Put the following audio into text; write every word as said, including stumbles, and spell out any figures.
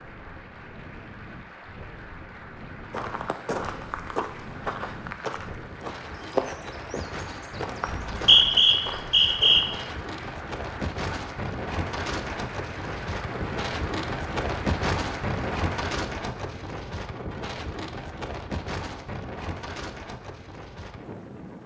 (no speech)